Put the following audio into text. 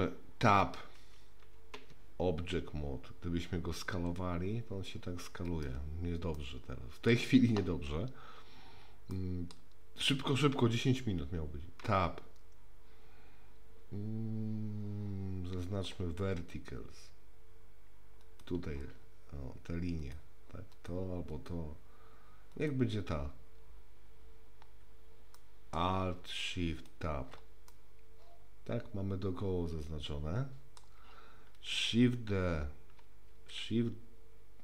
tab object mode, gdybyśmy go skalowali, to on się tak skaluje. Niedobrze teraz. W tej chwili niedobrze. Szybko, 10 minut miał być. Tab. Zaznaczmy verticals. Tutaj te linie. Tak, to albo to. Niech będzie ta. Alt, Shift, Tab. Tak, mamy dookoła zaznaczone. Shift D. Shift